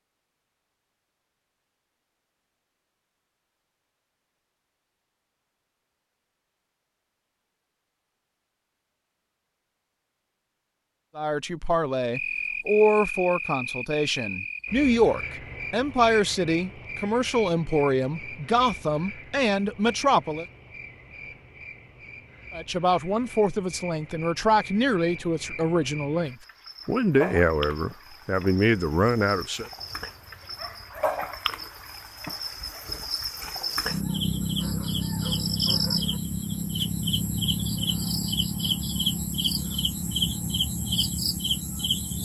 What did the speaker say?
Desire to parlay or for consultation. New York, Empire City, Commercial Emporium, Gotham, and Metropolis. Stretch about 1/4 of its length and retract nearly to its original length. One day, however, having made the run out of sight,